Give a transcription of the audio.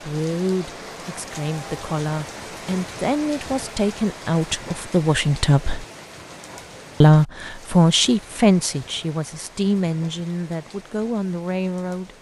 "Rude!" exclaimed the collar, and then it was taken out of the washing tub. For she fancied she was a steam engine that would go on the railroad